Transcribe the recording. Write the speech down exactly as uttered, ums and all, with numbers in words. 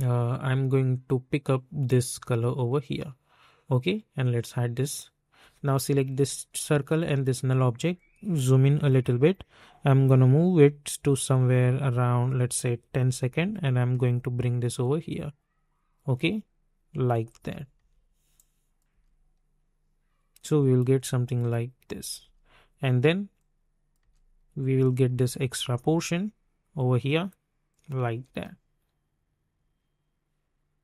uh, I'm going to pick up this color over here. Okay, and let's hide this. Now select this circle and this null object, zoom in a little bit. I'm gonna move it to somewhere around, let's say ten seconds, and I'm going to bring this over here. Okay, like that. So we will get something like this, and then we will get this extra portion over here like that.